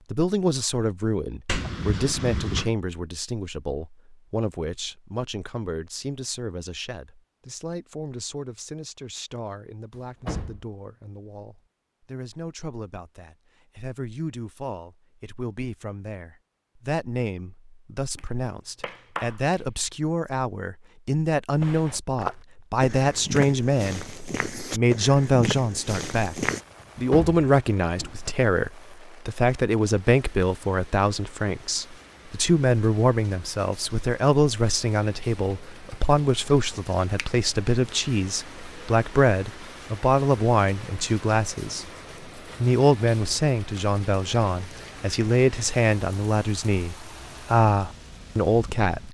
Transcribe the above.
The building was a sort of ruin, where dismantled chambers were distinguishable, one of which, much encumbered, seemed to serve as a shed. This light formed a sort of sinister star in the blackness of the door and the wall. "There is no trouble about that. If ever you do fall, it will be from there." That name, thus pronounced, at that obscure hour, in that unknown spot, by that strange man, made Jean Valjean start back. The old woman recognized, with terror, the fact that it was a bank bill for 1,000 francs. The two men were warming themselves, with their elbows resting on a table upon which Fauchelevent had placed a bit of cheese, black bread, a bottle of wine, and 2 glasses. And the old man was saying to Jean Valjean, as he laid his hand on the latter's knee, "Ah, an old cat,